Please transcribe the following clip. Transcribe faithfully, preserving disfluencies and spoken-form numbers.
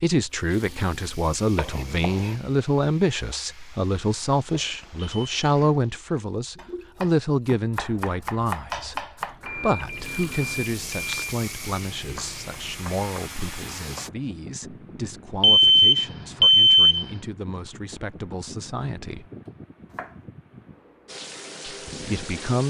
It is true the Countess was a little vain, a little ambitious, a little selfish, a little shallow and frivolous, a little given to white lies. But who considers such slight blemishes, such moral peoples as these, disqualifications for entering into the most respectable society? It becomes